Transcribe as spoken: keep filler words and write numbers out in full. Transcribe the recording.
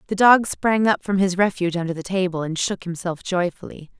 The dog sprang up from his refuge under the table and shook himself joyfully.